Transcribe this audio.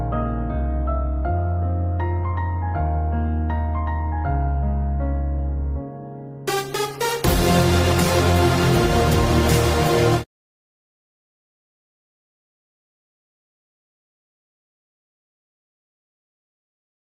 (no speech)